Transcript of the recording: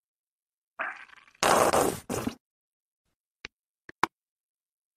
(no speech)